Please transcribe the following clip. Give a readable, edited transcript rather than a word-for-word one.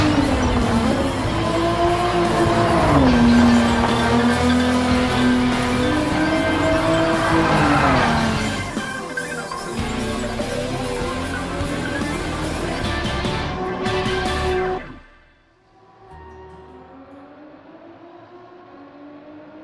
(no speech)